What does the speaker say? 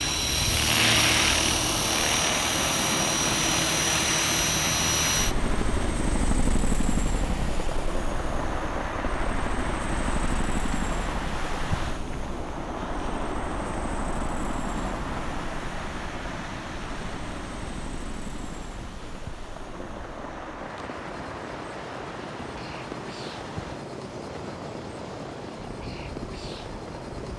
(no speech)